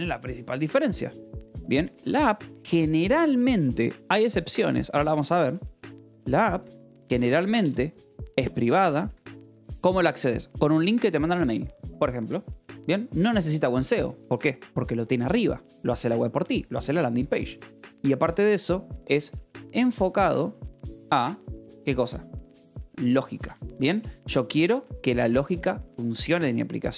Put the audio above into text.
la principal diferencia. Bien, la app generalmente, hay excepciones, ahora la vamos a ver. La app generalmente es privada. ¿Cómo la accedes? Con un link que te mandan al mail, por ejemplo. Bien, no necesita buen SEO. ¿Por qué? Porque lo tiene arriba. Lo hace la web por ti, lo hace la landing page. Y aparte de eso, es enfocado a, ¿qué cosa? Lógica. Bien, yo quiero que la lógica funcione en mi aplicación.